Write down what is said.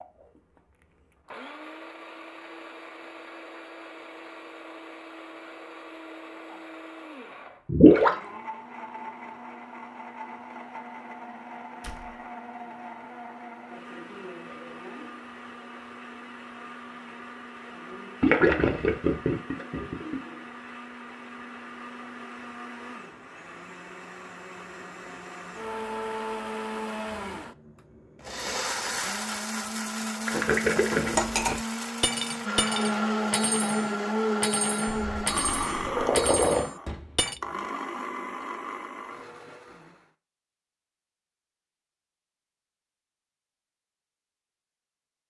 (no speech)